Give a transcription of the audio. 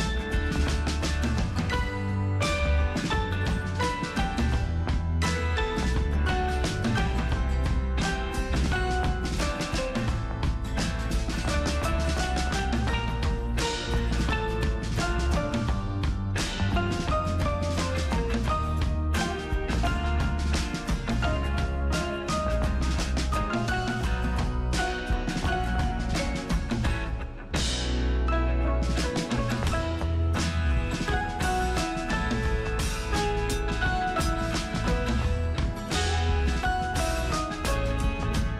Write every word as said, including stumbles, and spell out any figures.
(no speech)